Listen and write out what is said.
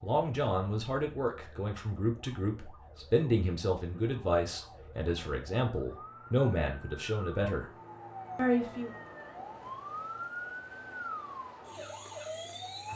Long John was hard at work, going from group to group, spending himself in good advice, and as for example, no man could have shown a better. Very few.